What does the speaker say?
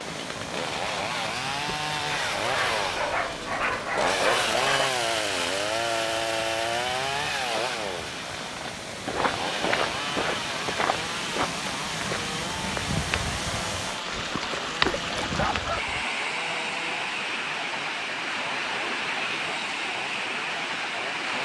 (no speech)